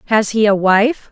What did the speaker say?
Has he a wife?